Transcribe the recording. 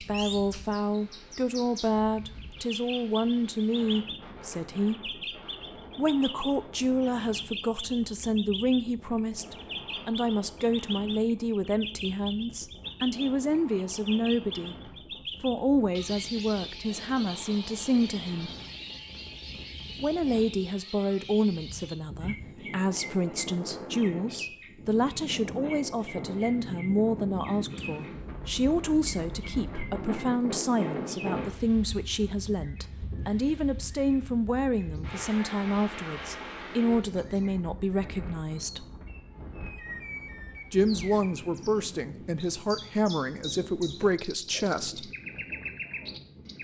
"Fair or foul, good or bad, 'tis all one to me," said he. "When the court jeweller has forgotten to send the ring he promised, and I must go to my lady with empty hands." And he was envious of nobody, for always as he worked his hammer seemed to sing to him. When a lady has borrowed ornaments of another, as for instance jewels, the latter should always offer to lend her more than are asked for. She ought also to keep a profound silence about the things which she has lent, and even abstain from wearing them for some time afterwards, in order that they may not be recognized. Jim's lungs were bursting and his heart hammering as if it would break his chest.